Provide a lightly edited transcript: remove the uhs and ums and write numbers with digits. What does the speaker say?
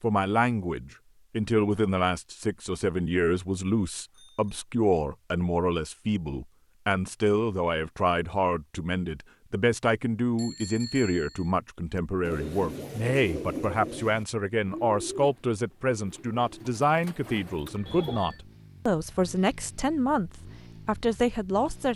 for my language, until within the last 6 or 7 years, was loose, obscure, and more or less feeble. And still, though I have tried hard to mend it, the best I can do is inferior to much contemporary work. Nay, but perhaps you answer again, our sculptors at present do not design cathedrals, and could not. For the next 10 months, after they had lost their